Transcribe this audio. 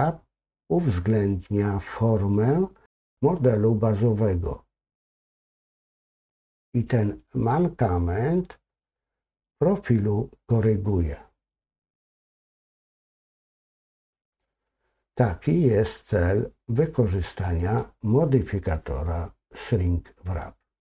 uwzględnia formę modelu bazowego. I ten mankament profilu koryguje. Taki jest cel wykorzystania modyfikatora shrink wrap.